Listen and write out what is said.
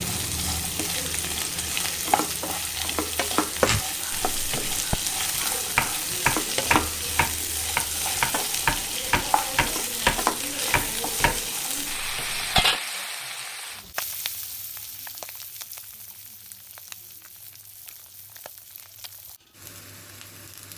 (no speech)